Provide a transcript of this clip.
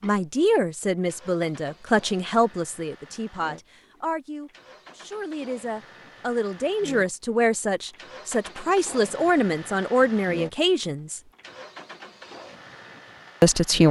"My dear," said Miss Belinda, clutching helplessly at the teapot, "are you? Surely it is a little dangerous to wear such priceless ornaments on ordinary occasions." Just its humor.